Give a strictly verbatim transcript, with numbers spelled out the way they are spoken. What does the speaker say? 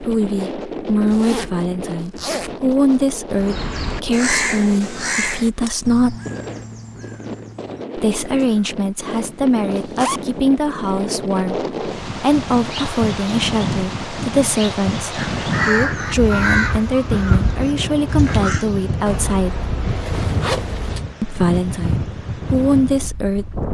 Ruby, murmured Valentine, who on this earth cares for me if he does not? This arrangement has the merit of keeping the house warm and of affording a shelter to the servants who, during an entertainment, are usually compelled to wait outside. Valentine, who on this earth